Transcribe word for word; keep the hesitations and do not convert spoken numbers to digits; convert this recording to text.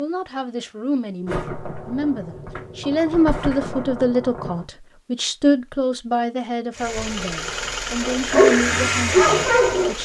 will not have this room anymore. Remember that. She led him up to the foot of the little cot, which stood close by the head of her own bed, and then she removed the handkerchief, which